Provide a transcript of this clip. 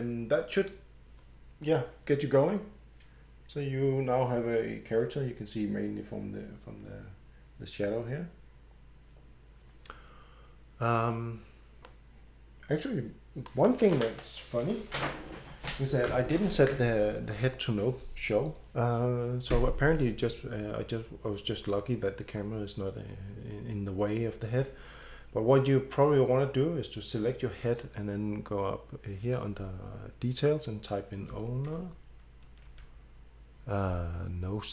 And that should, yeah, get you going. So you now have a character you can see mainly from the shadow here. Actually, one thing that's funny is that I didn't set the head to no show. So apparently I was just lucky that the camera is not in the way of the head. But what you probably want to do is to select your head and then go up here under details and type in owner. No